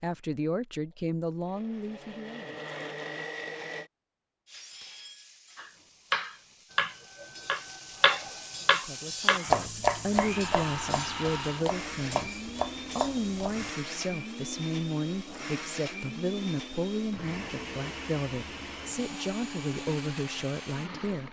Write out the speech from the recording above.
After the orchard came the long leafy lane. Public highway. Under the blossoms rode the little train, all in white herself this May morning, except the little Napoleon hat of black velvet set jauntily over her short light hair.